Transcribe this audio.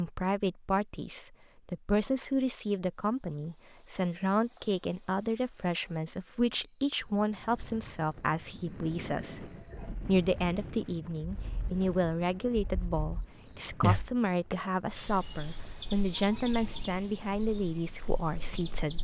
private parties. The persons who receive the company send round cake and other refreshments, of which each one helps himself as he pleases. Near the end of the evening, in a well-regulated ball, it is customary to have a supper when the gentlemen stand behind the ladies who are seated.